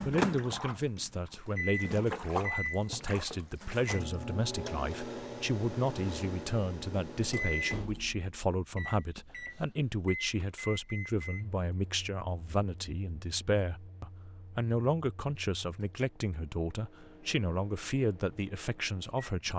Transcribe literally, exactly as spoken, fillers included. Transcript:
Belinda was convinced that when Lady Delacour had once tasted the pleasures of domestic life, she would not easily return to that dissipation which she had followed from habit, and into which she had first been driven by a mixture of vanity and despair. And no longer conscious of neglecting her daughter, she no longer feared that the affections of her child